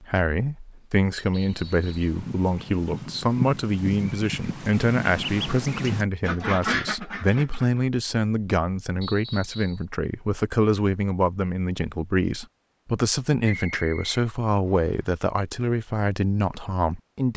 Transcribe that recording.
Harry, things coming into better view, Long Hugh looked somewhat to the Union position, and Turner Ashby presently handed him the glasses. Then he plainly discerned the guns and a great mass of infantry, with the colours waving above them in the gentle breeze. But the Southern infantry were so far away that the artillery fire did not harm.